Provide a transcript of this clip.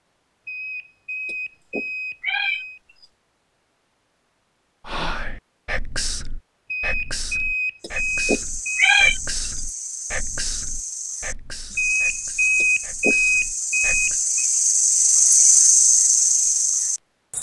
(no speech)